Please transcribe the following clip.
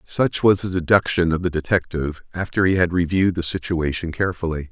Such was the deduction of the detective after he had reviewed the situation carefully.